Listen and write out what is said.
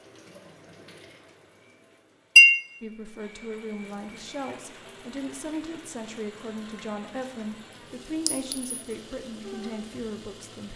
He referred to a room lined with shells, and in the 17th century, according to John Evelyn, the 3 nations of Great Britain contained fewer books than